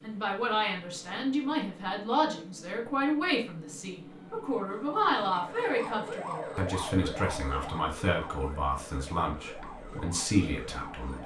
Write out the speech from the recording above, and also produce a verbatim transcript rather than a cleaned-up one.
And by what I understand, you might have had lodgings there quite away from the sea. A quarter of a mile off, very comfortable. I've just finished dressing after my third cold bath since lunch, and Celia tapped on the